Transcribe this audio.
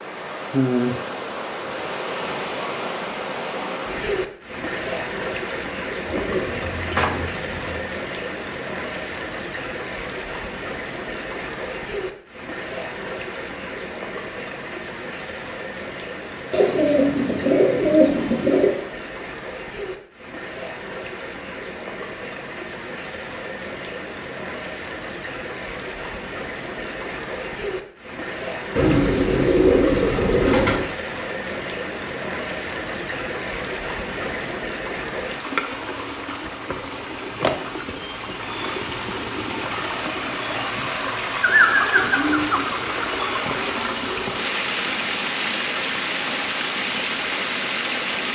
(no speech)